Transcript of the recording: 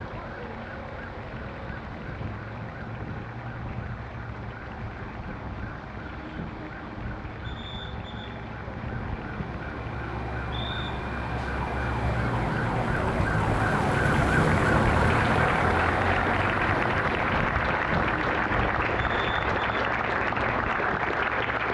(no speech)